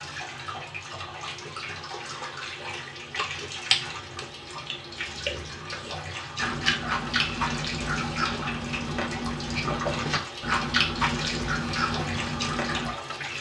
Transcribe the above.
(no speech)